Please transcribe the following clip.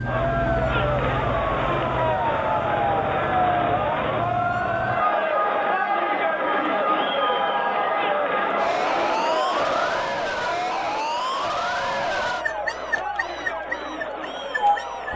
(no speech)